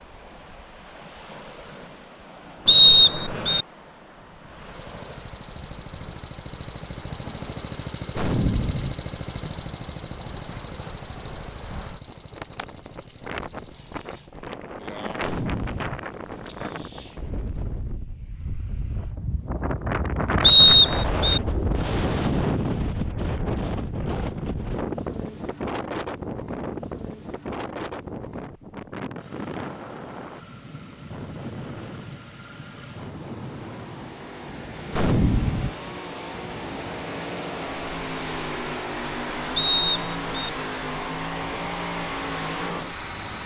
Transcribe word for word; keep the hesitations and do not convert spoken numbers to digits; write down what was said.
(no speech)